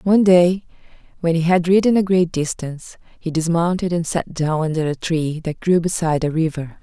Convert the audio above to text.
One day, when he had ridden a great distance, he dismounted and sat down under a tree that grew beside a river.